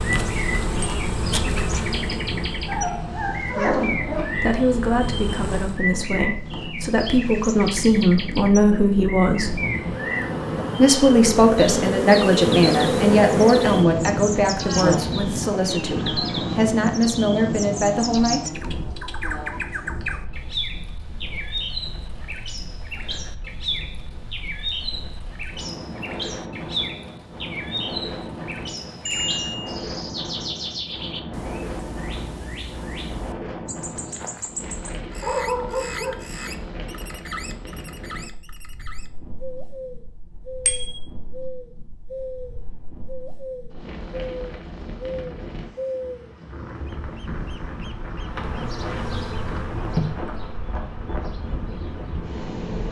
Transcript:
That he was glad to be covered up in this way, so that people could not see him or know who he was. Miss Woodley spoke this in a negligent manner, and yet Lord Elmwood echoed back the words with solicitude. Has not Miss Milner been in bed the whole night?